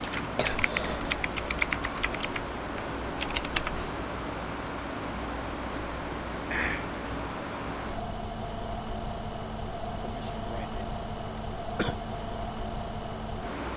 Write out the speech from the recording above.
(no speech)